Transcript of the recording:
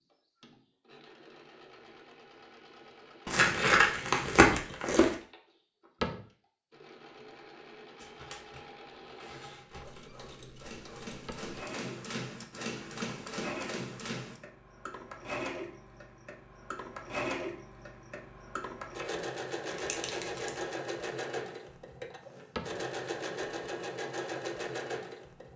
(no speech)